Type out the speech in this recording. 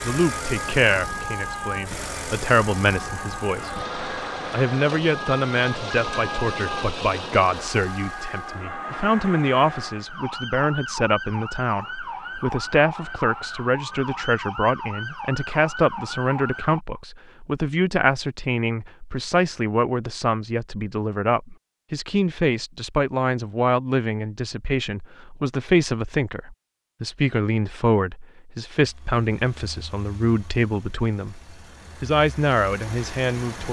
"The loop, take care," Kane exclaimed, a terrible menace in his voice. "I have never yet done a man to death by torture, but by God, sir, you tempt me." I found him in the offices which the Baron had set up in the town, with a staff of clerks to register the treasure brought in and to cast up the surrendered account books, with a view to ascertaining precisely what were the sums yet to be delivered up. His keen face, despite lines of wild living and dissipation, was the face of a thinker. The speaker leaned forward, his fist pounding emphasis on the rude table between them. His eyes narrowed and his hand moved toward